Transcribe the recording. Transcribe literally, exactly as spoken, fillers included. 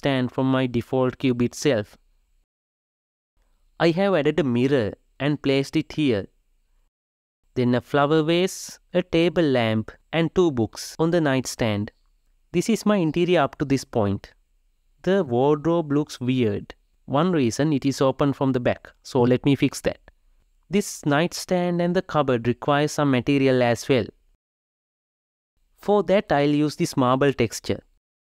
ten from my default cube itself. I have added a mirror and placed it here. Then a flower vase, a table lamp and two books on the nightstand. This is my interior up to this point. The wardrobe looks weird. One reason, it is open from the back, so let me fix that. This nightstand and the cupboard require some material as well. For that, I'll use this marble texture.